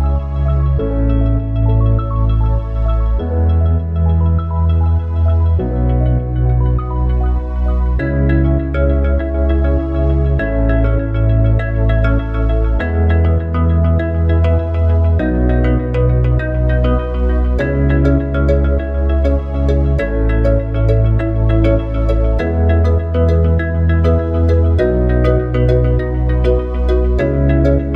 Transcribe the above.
(no speech)